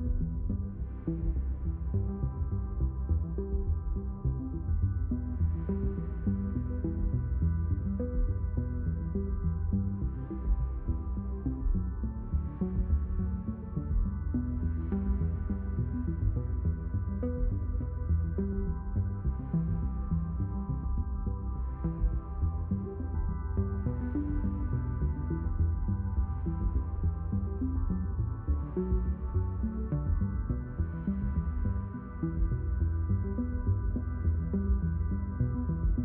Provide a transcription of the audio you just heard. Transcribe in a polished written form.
(no speech)